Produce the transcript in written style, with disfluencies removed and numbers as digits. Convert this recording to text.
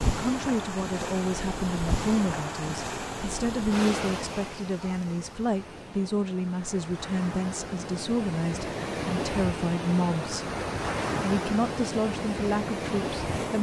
Contrary to what had always happened in their former battles, instead of the news they expected of the enemy's flight, these orderly masses returned thence as disorganized and terrified mobs. We cannot dislodge them for lack of troops.